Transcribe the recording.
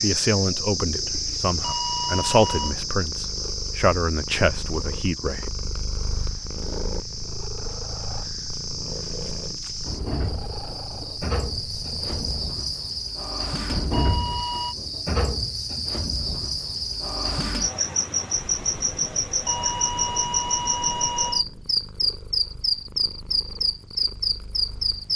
The assailant opened it, somehow, and assaulted Miss Prince, shot her in the chest with a heat ray.